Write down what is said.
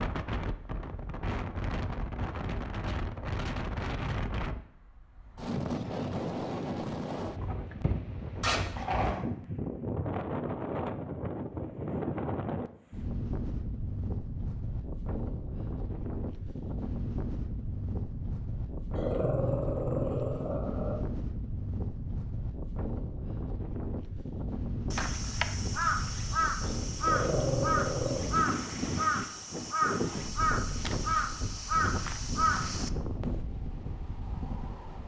(no speech)